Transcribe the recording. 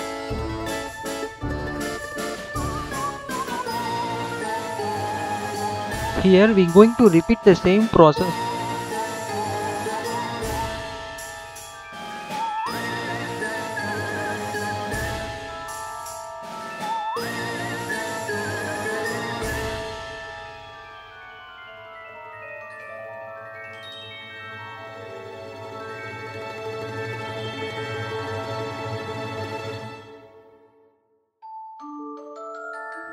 Here we are going to repeat the same process.